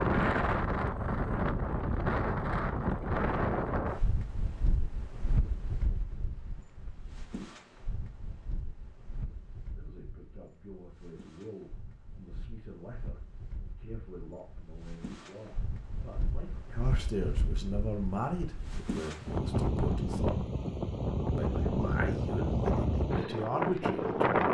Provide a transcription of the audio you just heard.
Carstairs was never married, Mr. Porter thought. Why, you wouldn't be to arbitrate.